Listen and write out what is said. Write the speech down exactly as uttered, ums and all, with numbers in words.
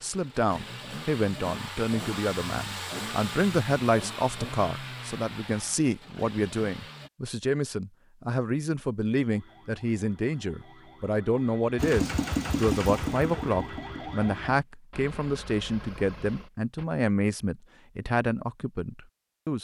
Slip down, he went on, turning to the other man, and bring the headlights off the car so that we can see what we are doing. Mister Jamieson, I have reason for believing that he is in danger, but I don't know what it is. It was about five o'clock when the hack came from the station to get them, and to my amazement, it had an occupant.